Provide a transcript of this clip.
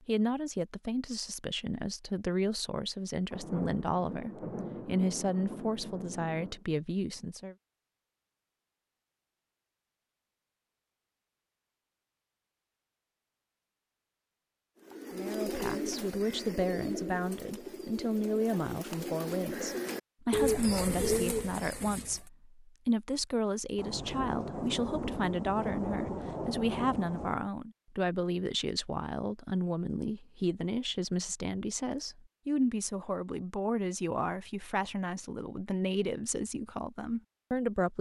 He had not as yet the faintest suspicion as to the real source of his interest in Lynde Oliver, in his sudden forceful desire to be of use and service. Narrow paths with which the barrens abounded until nearly a mile from Four Winds. My husband will investigate the matter at once, and if this girl is Ada's child, we shall hope to find a daughter in her, as we have none of our own. Do I believe that she is wild, unwomanly, heathenish, as Mrs. Danby says? You wouldn't be so horribly bored as you are if you fraternized a little with the natives, as you call them. Turned abruptly